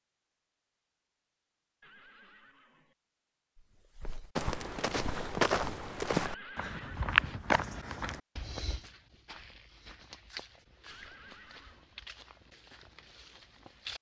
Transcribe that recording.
(no speech)